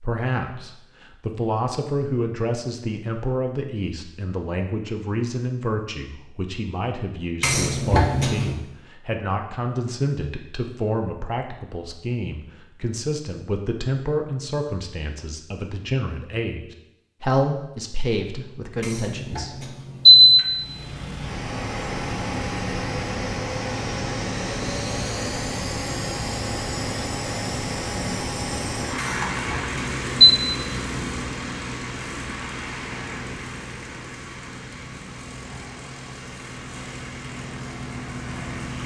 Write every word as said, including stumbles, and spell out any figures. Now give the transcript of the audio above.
Perhaps the philosopher who addresses the Emperor of the East in the language of reason and virtue, which he might have used to a Spartan king, had not condescended to form a practicable scheme consistent with the temper and circumstances of a degenerate age. Hell is paved with good intentions.